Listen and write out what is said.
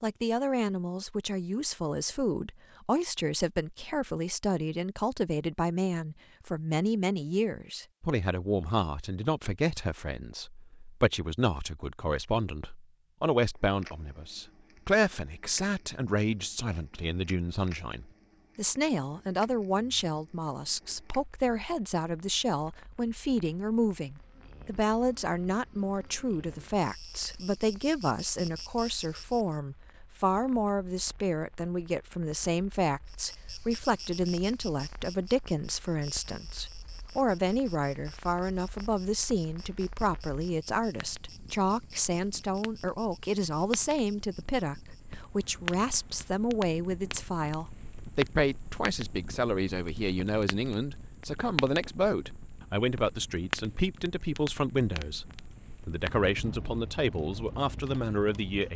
Like the other animals which are useful as food, oysters have been carefully studied and cultivated by man for many, many years. Polly had a warm heart and did not forget her friends, but she was not a good correspondent. On a westbound omnibus, Claire Fenwick sat and raged silently in the June sunshine. The snail and other one-shelled mollusks poke their heads out of the shell when feeding or moving. The ballads are not more true to the facts, but they give us, in a coarser form, far more of the spirit than we get from the same facts reflected in the intellect of a Dickens, for instance, or of any writer far enough above the scene to be properly its artist. Chalk, sandstone, or oak, it is all the same to the Pittock, which rasps them away with its file. They pay twice as big salaries over here, you know, as in England, so come by the next boat. I went about the streets and peeped into people's front windows. The decorations upon the tables were after the manner of the year